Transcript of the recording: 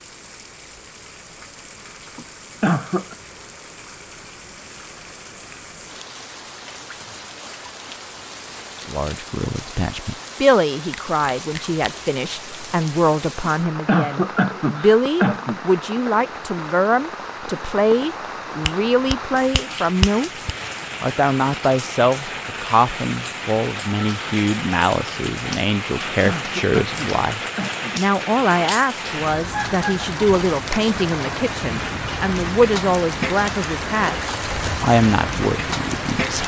Large gorilla detachment. Billy, he cried when she had finished and whirled upon him again. Billy, would you like to learn to play, really play from notes? Art thou not thyself a coffin full of many-hued malices and angel caricatures of life? Now all I asked was that he should do a little painting in the kitchen, and the wood is all as black as his hat. I am not worthy of these